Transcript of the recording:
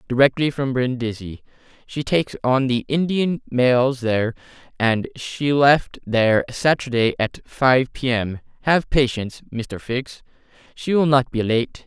directly from Brindisi. She takes on the Indian males there, and she left there Saturday at 5 p.m. Have patience, Mr. Figgs. She will not be late.